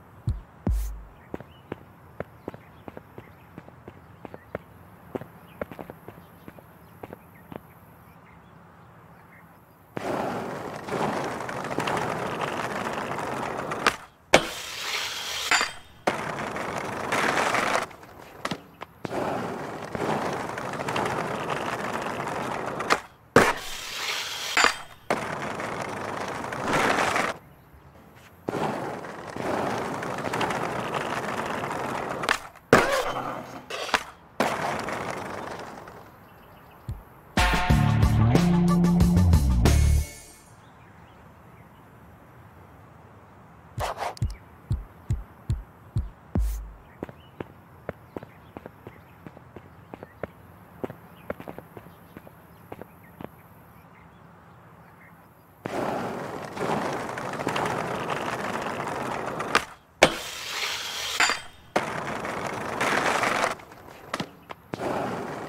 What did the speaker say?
(no speech)